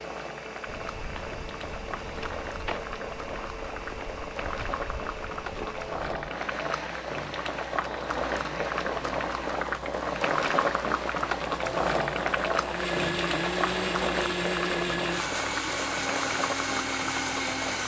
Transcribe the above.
(no speech)